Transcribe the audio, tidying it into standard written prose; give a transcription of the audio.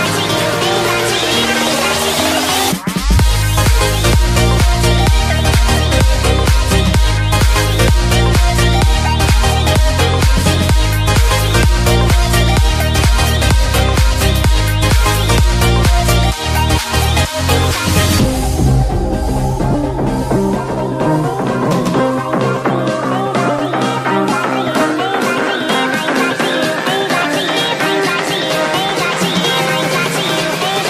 (no speech)